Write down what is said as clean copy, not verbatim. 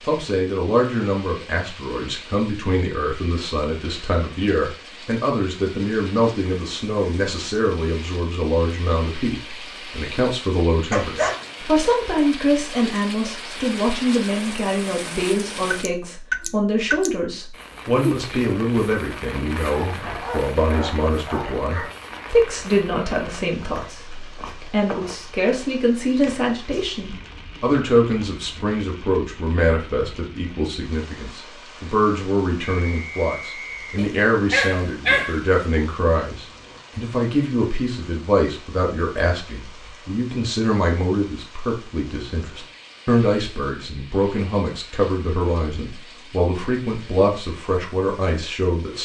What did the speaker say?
Some say that a larger number of asteroids come between the Earth and the Sun at this time of year, and others that the mere melting of the snow necessarily absorbs a large amount of heat, and accounts for the low temperature. For some time, Chris and Amos stood watching the men carrying out bales or kegs on their shoulders. One must be a little of everything, you know, while bodies modest reply. Fix did not have the same thoughts, and could scarcely conceal his agitation. Other tokens of spring's approach were manifest of equal significance. The birds were returning in flocks, and the air resounded with their deafening cries. And if I give you a piece of advice without your asking, will you consider my motive as perfectly disinterested? Turned icebergs and broken hummocks covered the horizon, while the frequent blocks of freshwater ice showed that